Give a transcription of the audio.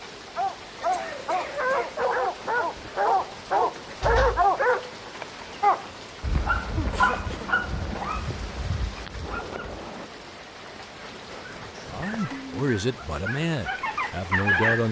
Or is it but a man? Have no doubt on